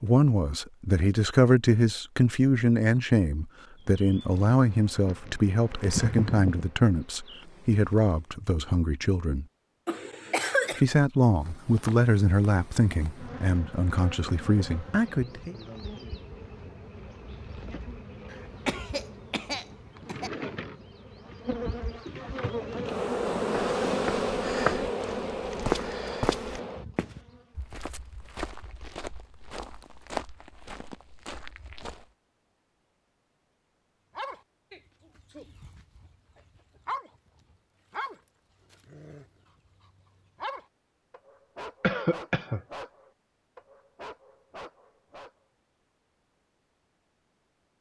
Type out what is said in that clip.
One was that he discovered to his confusion and shame that in allowing himself to be helped a second time to the turnips, he had robbed those hungry children. She sat long, with the letters in her lap, thinking, and unconsciously freezing. I could take...